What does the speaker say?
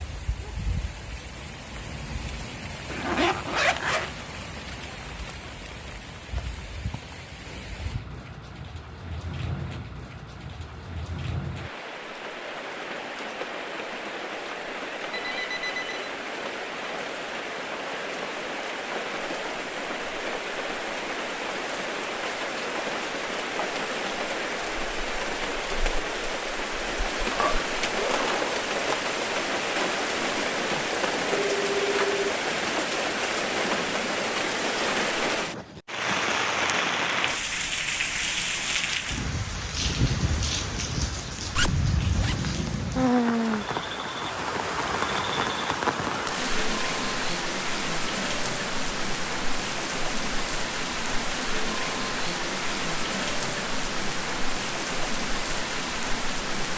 (no speech)